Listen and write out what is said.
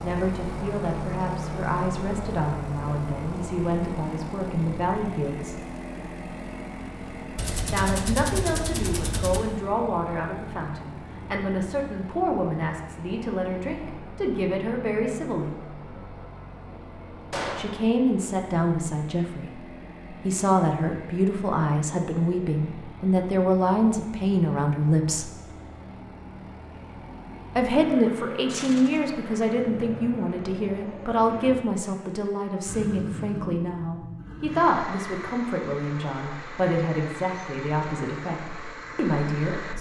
never to feel that perhaps her eyes rested on him now and then as he went about his work in the valley fields. Now there's nothing else to do but go and draw water out of the fountain, and when a certain poor woman asks thee to let her drink, to give it her very civilly. She came and sat down beside Geoffrey. He saw that her beautiful eyes had been weeping, and that there were lines of pain around her lips. I've hidden it for 18 years because I didn't think you wanted to hear it, but I'll give myself the delight of saying it frankly now. He thought this would comfort William John, but it had exactly the opposite effect. My dear,